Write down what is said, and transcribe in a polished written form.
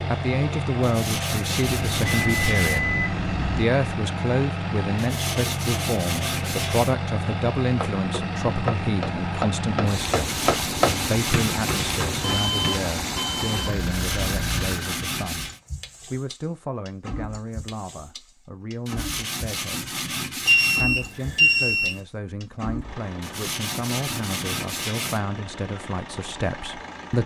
At the age of the world which preceded the secondary period, the Earth was clothed with immense crystal forms, the product of the double influence of tropical heat and constant moisture. A vapory atmosphere surrounded the Earth, still veiling the direct rays of the sun. We were still following the gallery of lava, a real natural staircase, and as gently sloping as those inclined planes which in some old houses are still found instead of flights of steps. The